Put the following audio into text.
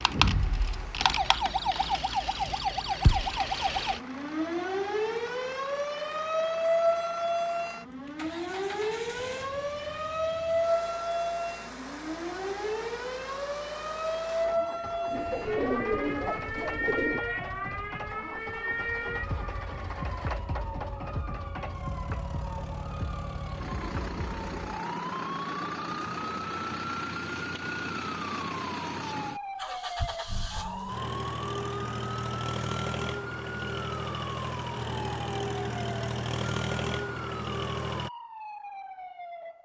(no speech)